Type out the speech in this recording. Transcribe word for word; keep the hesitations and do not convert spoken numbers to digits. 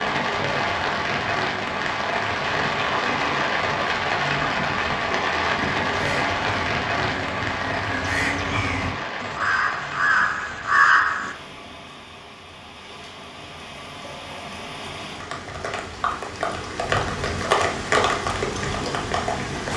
(no speech)